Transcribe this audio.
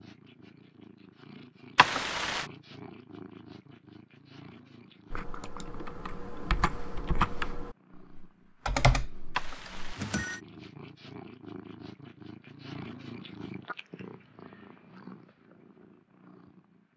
(no speech)